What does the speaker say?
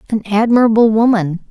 an admirable woman,